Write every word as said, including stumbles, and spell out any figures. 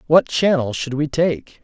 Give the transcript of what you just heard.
What channel should we take?